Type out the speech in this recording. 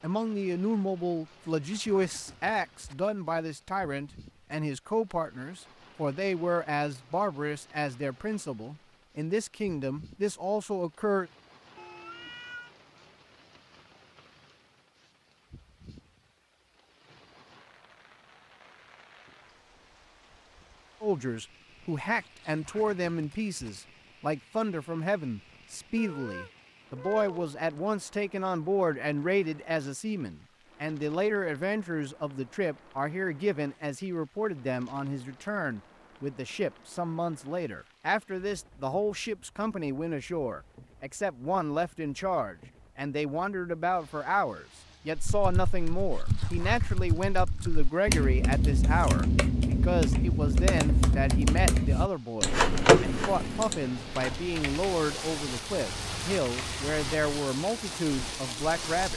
Among the innumerable flagitious acts done by this tyrant and his co-partners, for they were as barbarous as their principal, in this kingdom this also occurred. Soldiers who hacked and tore them in pieces like thunder from heaven speedily. The boy was at once taken on board and rated as a seaman, and the later adventures of the trip are here given as he reported them on his return with the ship some months later. After this, the whole ship's company went ashore, except one left in charge, and they wandered about for hours, yet saw nothing more. He naturally went up to the Gregory at this hour, because it was then that he met the other boys, and caught puffins by being lowered over the cliff hill where there were multitudes of black rabbits.